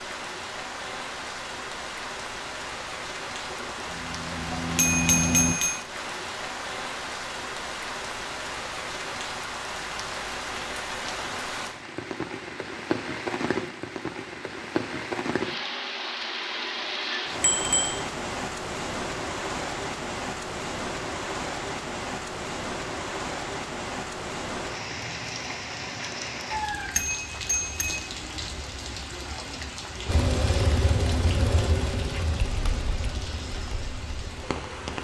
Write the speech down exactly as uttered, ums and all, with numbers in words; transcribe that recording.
(no speech)